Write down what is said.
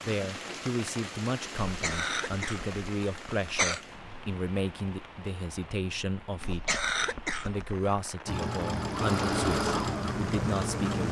There, he received much content and took a degree of pleasure in remaking the hesitation of each and the curiosity of all 100 Swiss who did not speak a